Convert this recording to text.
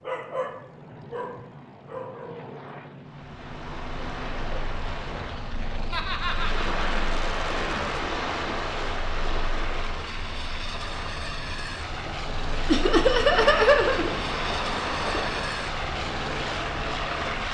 (no speech)